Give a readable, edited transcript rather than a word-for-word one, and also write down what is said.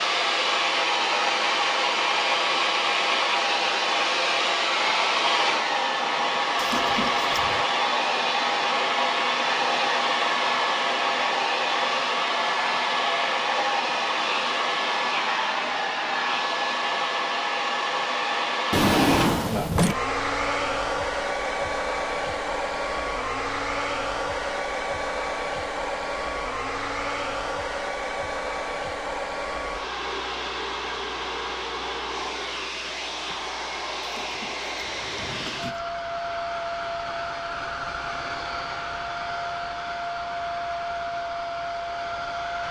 (no speech)